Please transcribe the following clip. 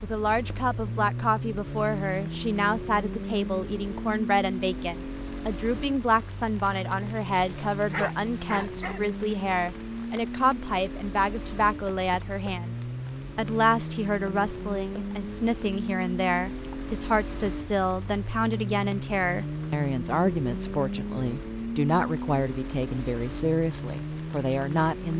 With a large cup of black coffee before her, she now sat at the table eating corn bread and bacon. A drooping black sunbonnet on her head covered her unkempt, grizzly hair, and a cob pipe and bag of tobacco lay at her hand. At last he heard a rustling and sniffing here and there. His heart stood still, then pounded again in terror. Marian's arguments, fortunately, do not require to be taken very seriously, for they are not in